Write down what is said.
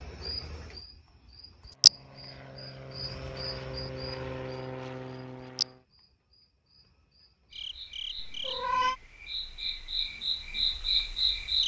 (no speech)